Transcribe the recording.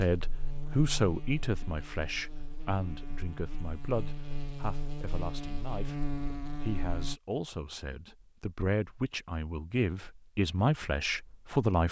said, Whoso eateth my flesh and drinketh my blood hath everlasting life, he has also said, The bread which I will give is my flesh for the life